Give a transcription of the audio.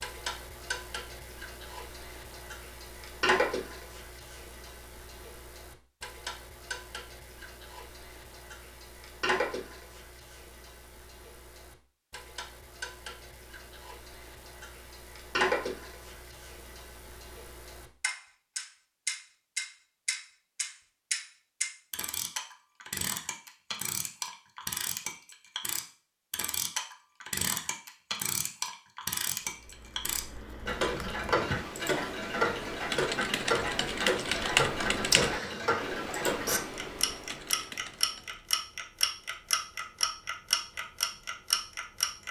(no speech)